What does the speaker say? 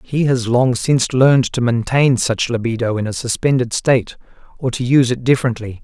He has long since learned to maintain such libido in a suspended state, or to use it differently,